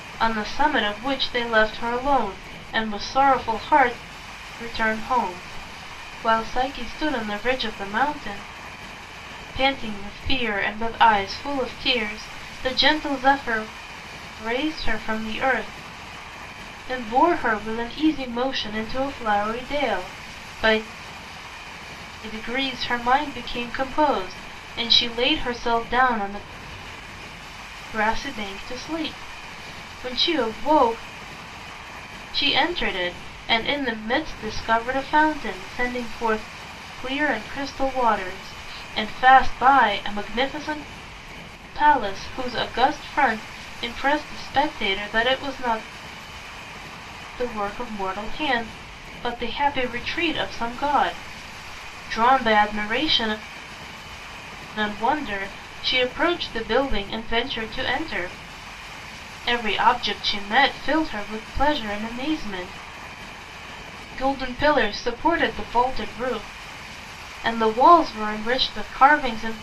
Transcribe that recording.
on the summit of which they left her alone, and with sorrowful heart returned home. While Psyche stood on the ridge of the mountain, panting with fear and with eyes full of tears, the gentle Zephyr raised her from the earth, and bore her with an easy motion into a flowery dale. By degrees her mind became composed, and she laid herself down on the grassy bank to sleep. When she awoke, she entered it, and in the midst discovered a fountain, sending forth clear and crystal waters, and fast by a magnificent palace, whose august front impressed the spectator that it was not the work of mortal hand, but the happy retreat of some god. Drawn by admiration and wonder, she approached the building and ventured to enter. Every object she met filled her with pleasure and amazement. Golden pillars supported the vaulted roof, and the walls were enriched with carvings and